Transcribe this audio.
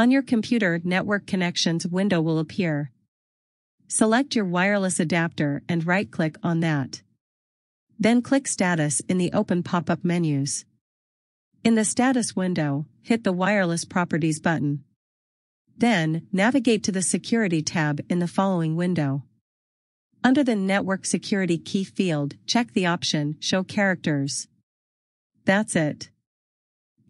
On your computer, Network Connections window will appear. Select your wireless adapter and right-click on that. Then click Status in the open pop-up menus. In the Status window, hit the Wireless Properties button. Then, navigate to the Security tab in the following window. Under the Network Security Key field, check the option Show Characters. That's it.